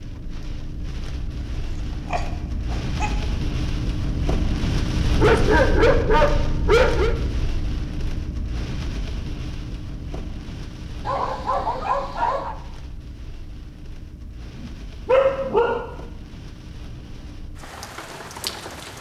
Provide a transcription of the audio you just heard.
(no speech)